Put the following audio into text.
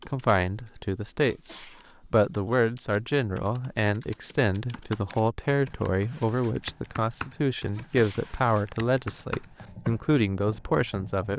confined to the states, but the words are general and extend to the whole territory over which the Constitution gives it power to legislate, including those portions of it